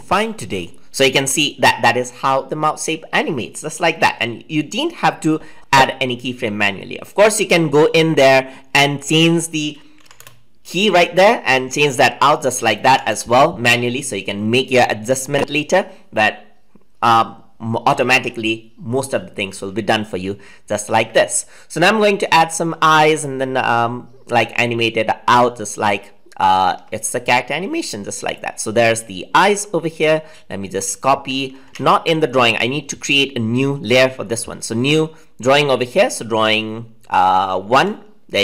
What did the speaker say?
fine today. So you can see that is how the mouse shape animates, just like that. And you didn't have to add any keyframe manually. Of course, you can go in there and change the key right there and change that out just like that as well manually. So you can make your adjustment later, but automatically most of the things will be done for you just like this. So now I'm going to add some eyes and then like animate it out just like it's the character animation, just like that. So there's the eyes over here. Let me just copy, not in the drawing. I need to create a new layer for this one. So new drawing over here. So drawing 1.